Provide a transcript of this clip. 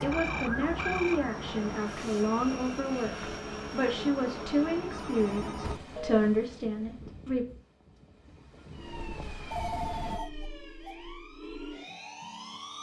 It was the natural reaction after long overwork, but she was too inexperienced to understand it.